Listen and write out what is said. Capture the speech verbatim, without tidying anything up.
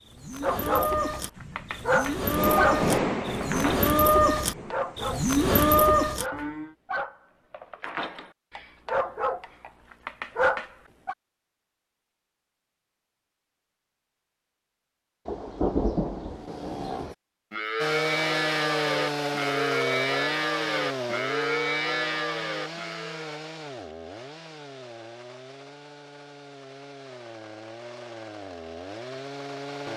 (no speech)